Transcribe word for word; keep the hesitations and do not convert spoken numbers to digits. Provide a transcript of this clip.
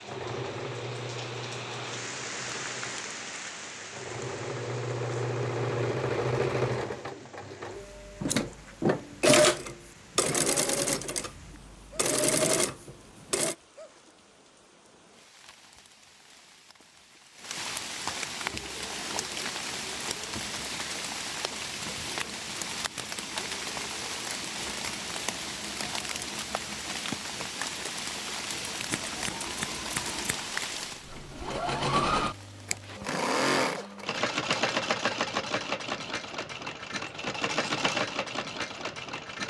(no speech)